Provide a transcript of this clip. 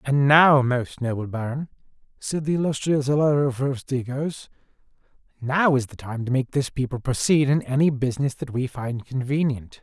"And now, most noble Baron," said the illustrious Hilaro of Rostigos, "now is the time to make this people proceed in any business that we find convenient.